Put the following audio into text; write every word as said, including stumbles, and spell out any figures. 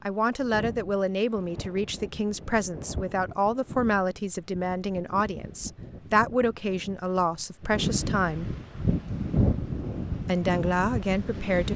I want a letter that will enable me to reach the king's presence without all the formalities of demanding an audience. That would occasion a loss of precious time." And Danglars again prepared to